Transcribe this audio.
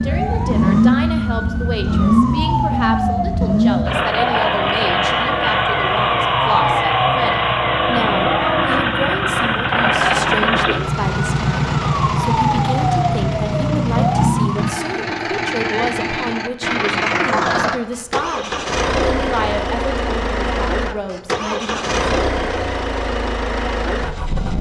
During the dinner, Dinah helped the waitress, being perhaps a little jealous that any other maid should look after the wants of Flossie and Freddie. Now, he had grown somewhat used to strange things by this time, so he began to think that he would like to see what sort of creature it was upon which he was riding thus through the sky. Only I have ever told you about the robes hiding